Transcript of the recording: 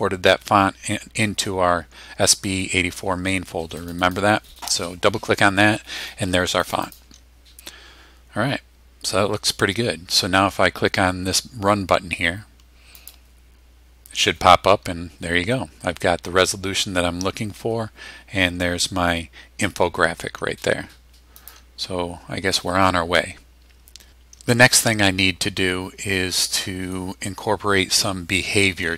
imported that font into our SB84 main folder. Remember that? So double click on that and there's our font. Alright, so that looks pretty good. So now if I click on this run button here, it should pop up and there you go. I've got the resolution that I'm looking for and there's my infographic right there. So I guess we're on our way. The next thing I need to do is to incorporate some behavior